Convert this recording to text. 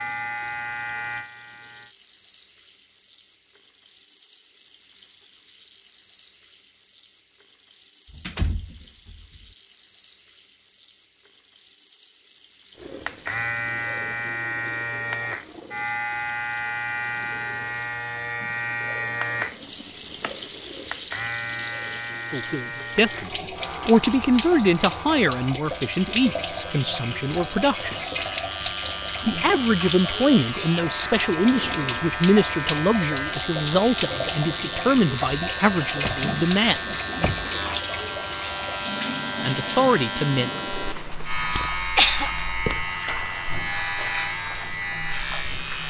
Destiny, or to be converted into higher and more efficient agents, consumption or production. The average of employment in those special industries which minister to luxury is the result of and is determined by the average level of demand and authority to men.